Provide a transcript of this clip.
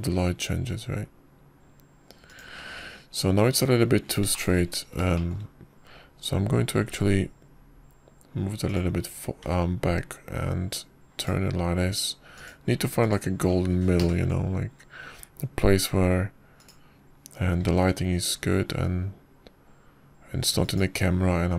the light changes, right? So now it's a little bit too straight. So I'm going to actually move it a little bit back and turn it like this. Need to find like a golden middle, you know, like a place where the lighting is good and it's not in the camera and